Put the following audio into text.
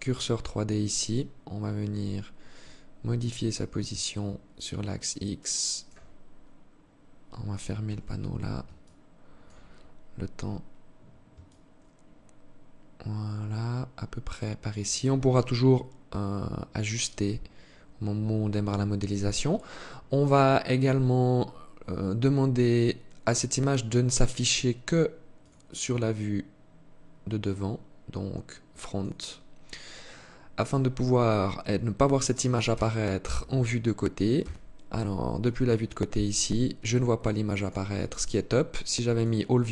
curseur 3D ici, on va venir modifier sa position sur l'axe X. On va fermer le panneau là, le temps. Voilà, à peu près par ici. On pourra toujours ajuster au moment où on démarre la modélisation. On va également demander à cette image de ne s'afficher que sur la vue de devant, donc front. Afin de pouvoir ne pas voir cette image apparaître en vue de côté. Alors, depuis la vue de côté ici, je ne vois pas l'image apparaître, ce qui est top. Si j'avais mis All View